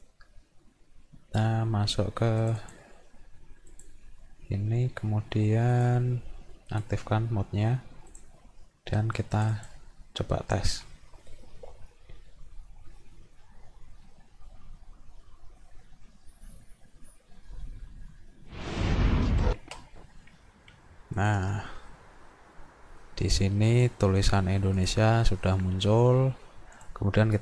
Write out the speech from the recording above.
Kita masuk ke ini, kemudian aktifkan mode-nya dan kita coba tes. Nah, di sini tulisan Indonesia sudah muncul. Kemudian kita